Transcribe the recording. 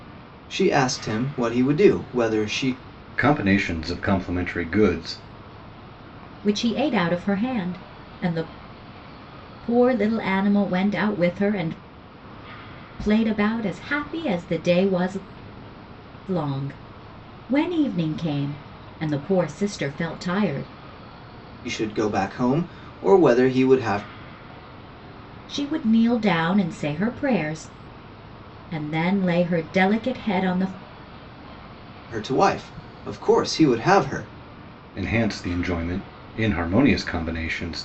She asked him what he would do, whether she... Combinations of complementary goods. Which he ate out of her hand, and the poor little animal went out with her and played about as happy as the day was long. When evening came, and the poor sister felt tired, he should go back home, or whether he would have... She would kneel down and say her prayers, and then lay her delicate head on her to wife. Of course he would have her. Enhance the enjoyment in harmonious combinations